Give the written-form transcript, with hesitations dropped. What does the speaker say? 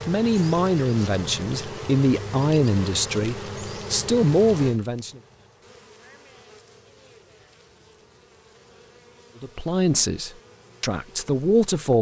Many minor inventions in the iron industry, still more the invention of appliances, attract the waterfall